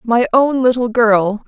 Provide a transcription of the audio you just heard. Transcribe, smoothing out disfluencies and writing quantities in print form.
My own little girl.